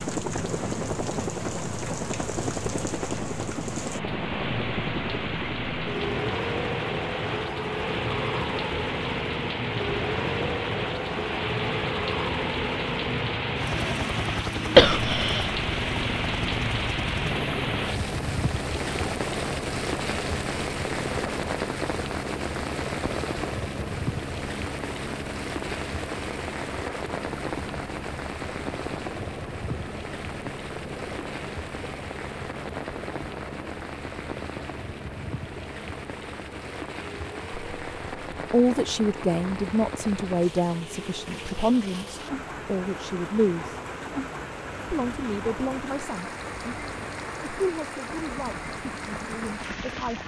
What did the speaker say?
All that she would gain did not seem to weigh down with sufficient preponderance. All that she would lose belonged to me, they belonged to my son. And who has the good right to speak to me as I have?